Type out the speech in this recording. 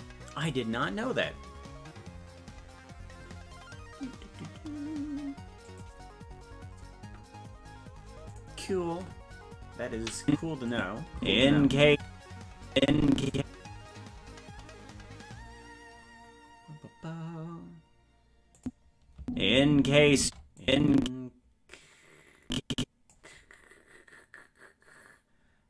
I did not know that. Cool. That is cool to know. NK. In case.